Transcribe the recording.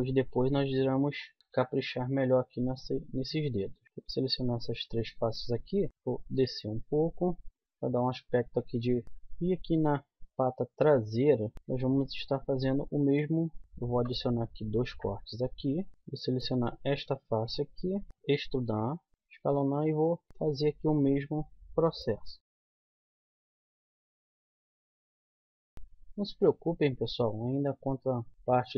Depois nós iremos caprichar melhor aqui nesses dedos. Vou selecionar essas 3 faces aqui, vou descer um pouco para dar um aspecto aqui de... E aqui na pata traseira nós vamos estar fazendo o mesmo. Eu vou adicionar aqui 2 cortes aqui, vou selecionar esta face aqui, extrudar, escalonar e vou fazer aqui o mesmo processo. Não se preocupem, pessoal, ainda quanto a parte